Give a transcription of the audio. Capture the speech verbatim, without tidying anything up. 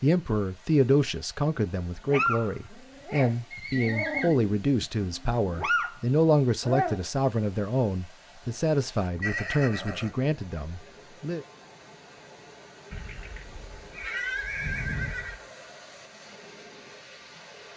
The Emperor Theodosius conquered them with great glory, and, being wholly reduced to his power, they no longer selected a sovereign of their own, but satisfied with the terms which he granted them, lived.